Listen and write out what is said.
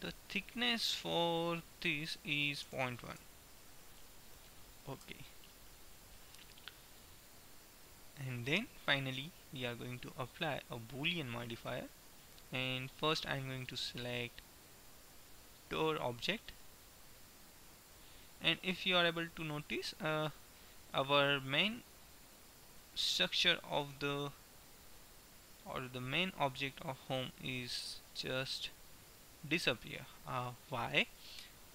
The thickness for this is 0.1. Okay, and then finally we are going to apply a boolean modifier, and first I'm going to select door object, and if you are able to notice our main structure of the main object of home is just disappear. Why?